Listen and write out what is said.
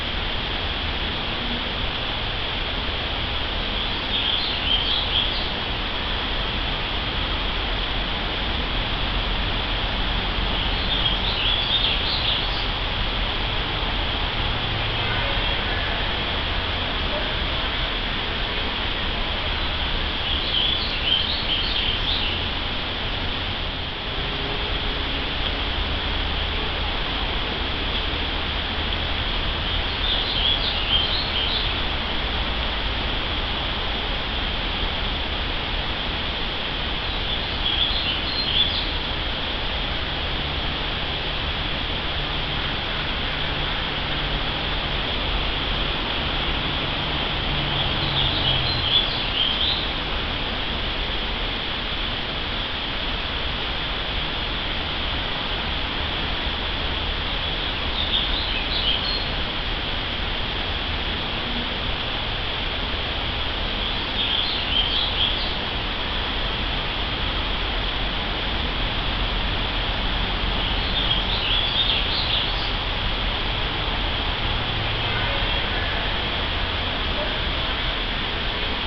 (no speech)